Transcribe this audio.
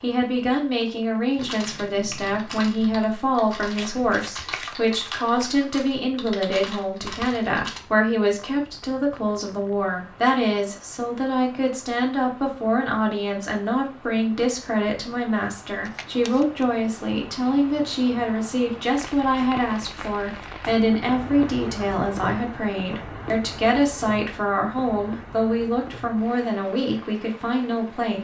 He had begun making arrangements for this step when he had a fall from his horse, which caused him to be invalided home to Canada, where he was kept till the close of the war. "That is, so that I could stand up before an audience and not bring discredit to my master," she wrote joyously, telling that she had received just what I had asked for, and in every detail as I had prayed. To get a site for our home, though we looked for more than a week, we could find no place.